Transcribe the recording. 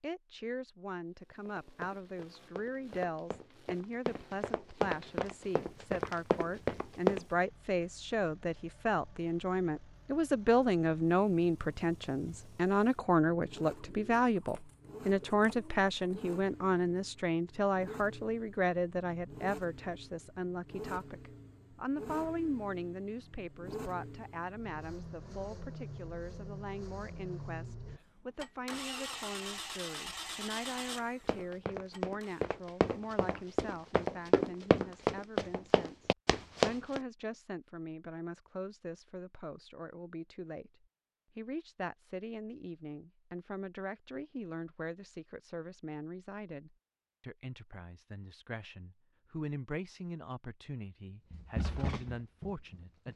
It cheers one to come up out of those dreary dells and hear the pleasant plash of the sea, said Harcourt, and his bright face showed that he felt the enjoyment. It was a building of no mean pretensions, and on a corner which looked to be valuable. In a torrent of passion he went on in this strain till I heartily regretted that I had ever touched this unlucky topic. On the following morning the newspapers brought to Adam Adams the full particulars of the Langmore inquest, with the finding of the coroner's jury. The night I arrived here he was more natural, more like himself, in fact, than he has ever been since. Glencore has just sent for me, but I must close this for the post, or it will be too late. He reached that city in the evening, and from a directory he learned where the Secret Service man resided. Better enterprise than discretion, who in embracing an opportunity has formed an unfortunate